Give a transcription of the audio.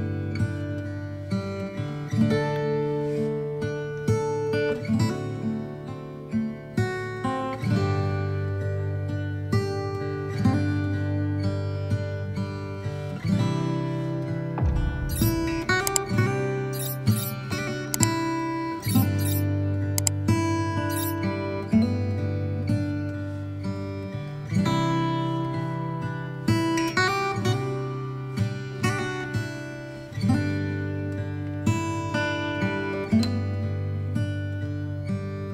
(no speech)